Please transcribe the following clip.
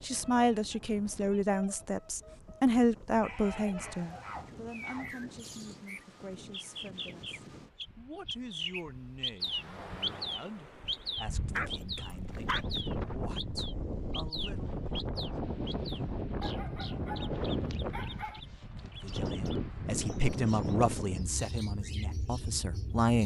She smiled as she came slowly down the steps and held out both hands to her, with an unconscious movement of gracious friendliness. "What is your name, lad?" asked the king kindly. "What? A little..." Vigilant, as he picked him up roughly and set him on his neck. Officer, lying